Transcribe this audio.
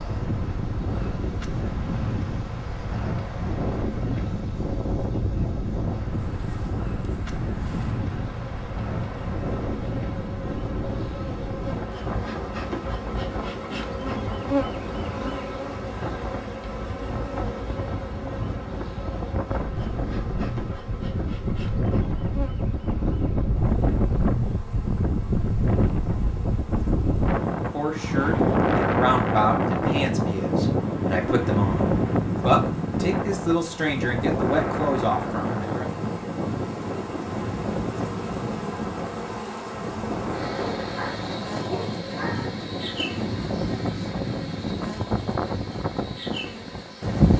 Shirt and roundabout and pantyhose, and I put them on. But take this little stranger and get the wet clothes off from him.